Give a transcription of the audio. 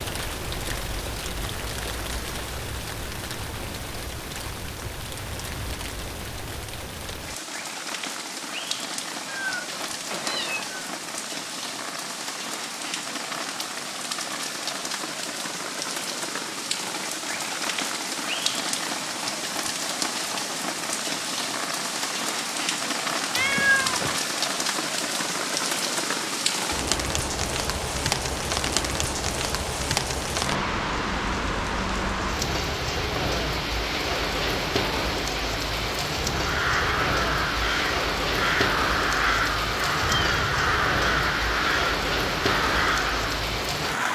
(no speech)